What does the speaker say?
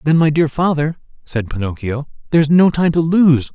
"Then, my dear father," said Pinocchio, "there's no time to lose.